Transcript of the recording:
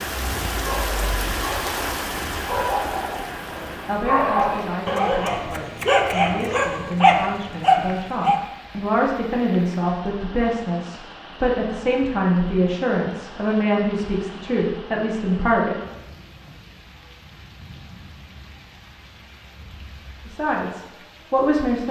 Albert asked the and listened in astonishment without shock, and Lars defended himself with the business, but at the same time with the assurance of a man who speaks the truth, at least in part. Besides, what was Mercedes